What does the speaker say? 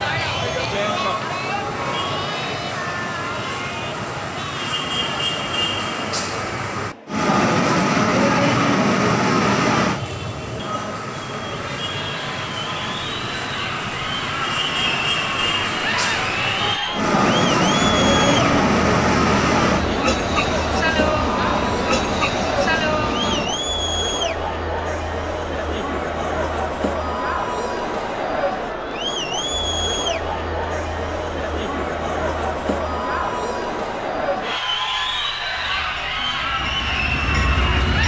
(no speech)